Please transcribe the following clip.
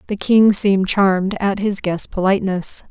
The king seemed charmed at his guest's politeness.